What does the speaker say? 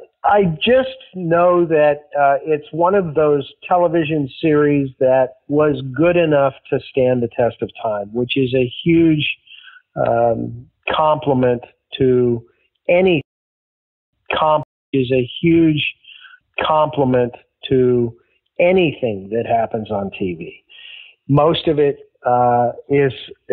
I just know that it's one of those television series that was good enough to stand the test of time, which is a huge compliment to any anything that happens on TV. Most of it is